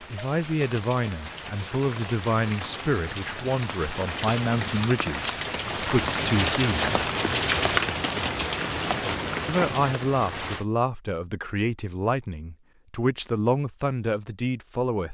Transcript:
If I be a diviner, and full of the divining spirit which wandereth on high mountain ridges, twixt two seas. Ever I have laughed with the laughter of the creative lightning, to which the long thunder of the deed followeth,